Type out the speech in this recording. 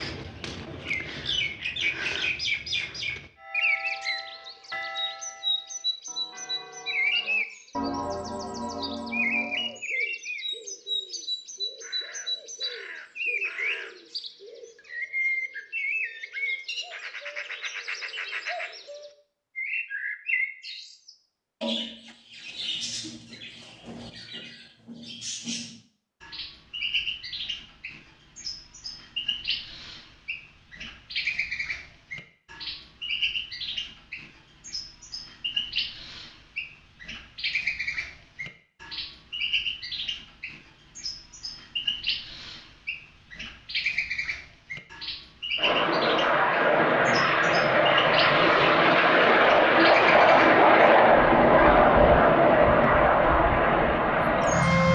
(no speech)